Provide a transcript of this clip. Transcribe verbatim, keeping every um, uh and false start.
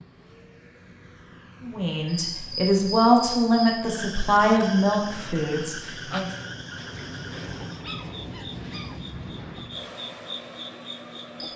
weaned, it is well to limit the supply of milk foods and